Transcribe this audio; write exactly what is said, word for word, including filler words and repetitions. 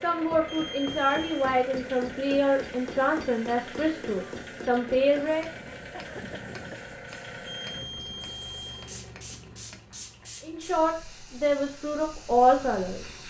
Some wore fruit entirely white and some clear and transparent as fresh fruit, some pale red. In short, there was fruit of all colors.